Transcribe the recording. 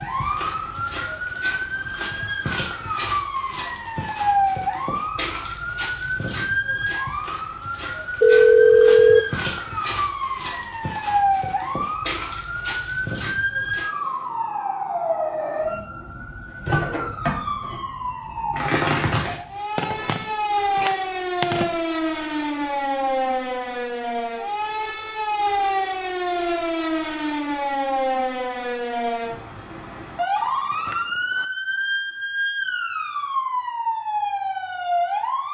(no speech)